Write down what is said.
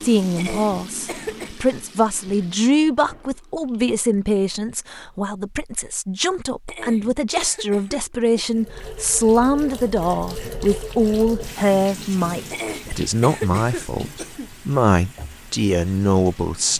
Seeing them pause, Prince Vasily drew back with obvious impatience, while the princess jumped up and, with a gesture of desperation, slammed the door with all her might. It is not my fault, my dear noble